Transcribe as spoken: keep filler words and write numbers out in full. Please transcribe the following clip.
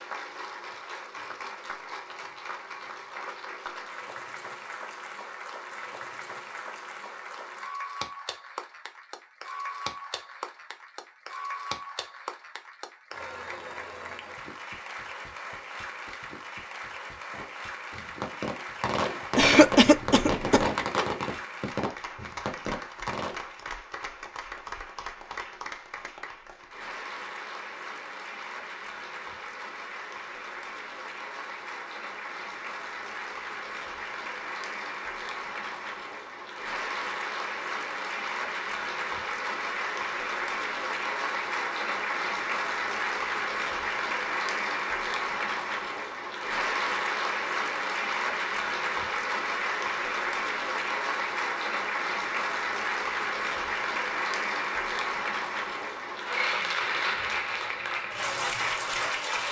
(no speech)